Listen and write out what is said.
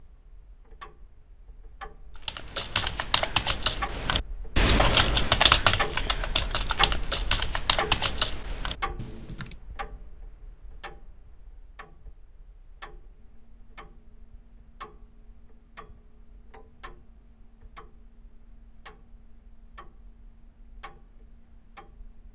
(no speech)